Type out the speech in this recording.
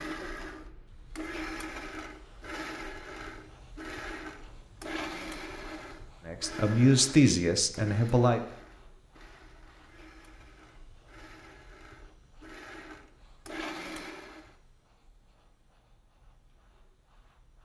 Next, amuse Theseus and Hippolyte.